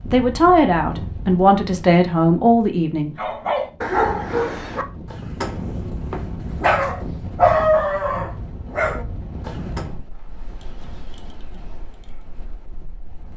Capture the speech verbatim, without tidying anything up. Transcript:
They were tired out and wanted to stay at home all the evening.